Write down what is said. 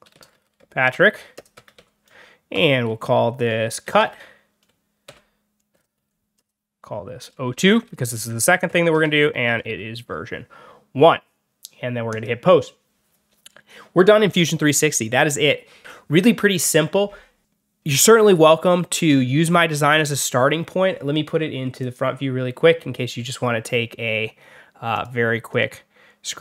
Patrick. And we'll call this cut. Call this O2 because this is the second thing that we're going to do, and it is version 1. And then we're going to hit post. We're done in Fusion 360. That is it. Really pretty simple. You're certainly welcome to use my design as a starting point. Let me put it into the front view really quick in case you just want to take a very quick